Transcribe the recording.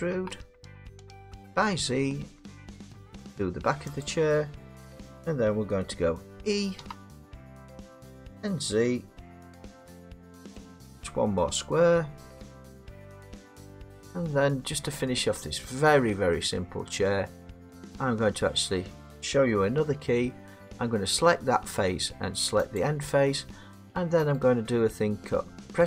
extrude by Z to the back of the chair, and then we're going to go E and Z. Just one more square, and then just to finish off this very simple chair, I'm going to actually show you another key. I'm going to select that face and select the end face, and then I'm going to do a thing cut.